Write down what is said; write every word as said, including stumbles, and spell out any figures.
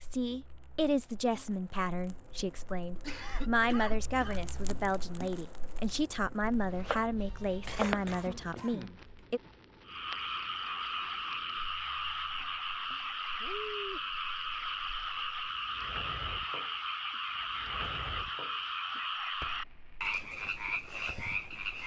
See, it is the jessamine pattern, she explained. My mother's governess was a Belgian lady, and she taught my mother how to make lace, and my mother taught me. It